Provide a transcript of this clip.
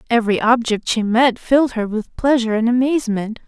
Every object she met filled her with pleasure and amazement.